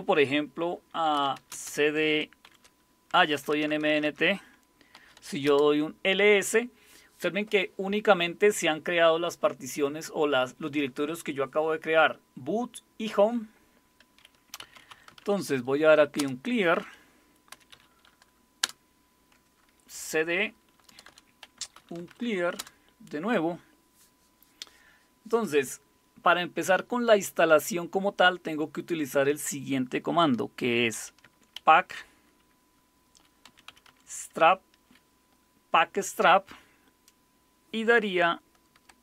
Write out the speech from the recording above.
por ejemplo, a ya estoy en MNT. Si yo doy un ls, observen que únicamente se han creado las particiones o los directorios que yo acabo de crear, boot y home. Entonces voy a dar aquí un clear cd, un clear de nuevo. Entonces, para empezar con la instalación como tal, tengo que utilizar el siguiente comando, que es pack strap, y daría